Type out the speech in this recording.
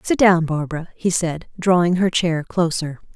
"Sit down, Barbara," he said, drawing her chair closer.